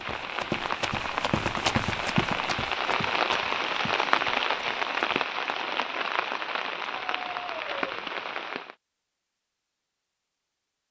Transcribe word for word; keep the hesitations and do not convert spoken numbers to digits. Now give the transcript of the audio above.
(no speech)